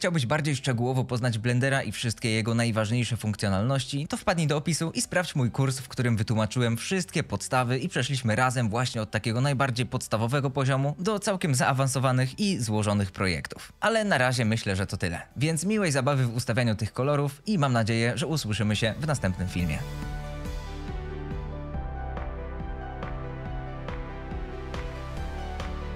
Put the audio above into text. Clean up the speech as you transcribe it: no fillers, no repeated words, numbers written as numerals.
Chciałbyś bardziej szczegółowo poznać Blendera i wszystkie jego najważniejsze funkcjonalności, to wpadnij do opisu i sprawdź mój kurs, w którym wytłumaczyłem wszystkie podstawy i przeszliśmy razem właśnie od takiego najbardziej podstawowego poziomu do całkiem zaawansowanych i złożonych projektów. Ale na razie myślę, że to tyle. Więc miłej zabawy w ustawianiu tych kolorów i mam nadzieję, że usłyszymy się w następnym filmie.